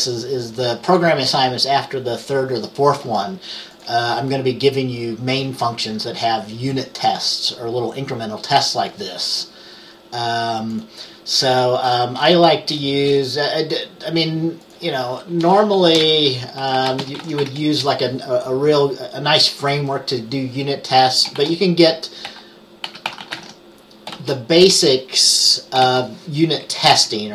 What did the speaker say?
is the programming assignments after the third or the fourth one. I'm going to be giving you main functions that have unit tests or little incremental tests like this. I like to use, normally you would use like a nice framework to do unit tests, but you can get the basics of unit testing